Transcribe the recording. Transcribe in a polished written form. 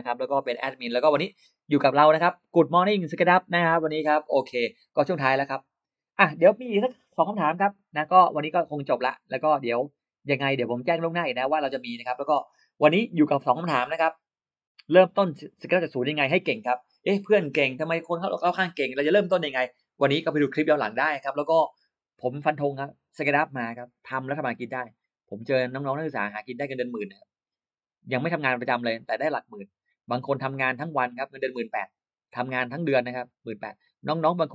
นะครับแล้วก็เป็นแอดมินแล้วก็วันนี้อยู่กับเรานะครับ Good Morning สกดับนะครับวันนี้ครับโอเคก็ช่วงท้ายแล้วครับเดี๋ยวมีสัก2คำถามครับนะก็วันนี้ก็คงจบละแล้วก็เดี๋ยวยังไงเดี๋ยวผมแจ้งล่วงหน้าอีกนะว่าเราจะมีนะครับแล้วก็วันนี้อยู่กับ2คำถามนะครับเริ่มต้นสกดับจากศูนย์ยังไงให้เก่งครับเพื่อนเก่งทำไมคนเขาข้างเก่งเราจะเริ่มต้นยังไงวันนี้ก็ไปดูคลิปย้อนหลังได้ครับแล้วก็ผมฟันธงครับสกดับมาครับทำแล้วทำงานกินได้ผมเจอน้องๆนักศึกษาหากินได้เงินเดือน10,000นะครับยังไม่ทำงานประจำเลยแต่ได้หลักหมื่นบางคนทำงานทั้งวันครับเงินเดือน18,000ทำงานทั้งเดือนนะครับ18,000น้องๆบาง